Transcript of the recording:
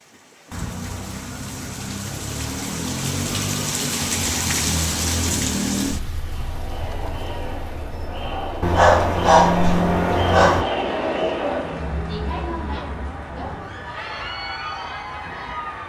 (no speech)